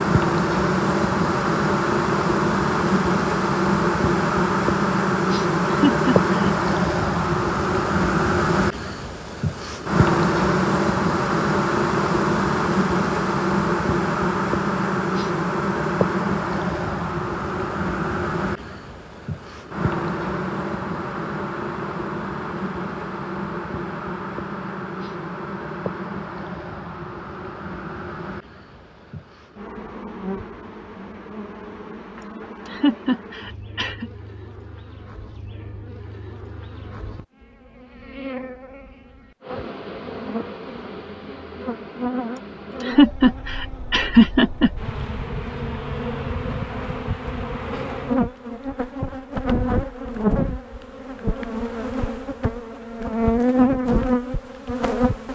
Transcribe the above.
(no speech)